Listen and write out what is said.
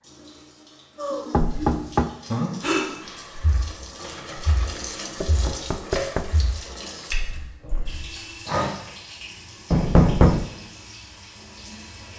Huh?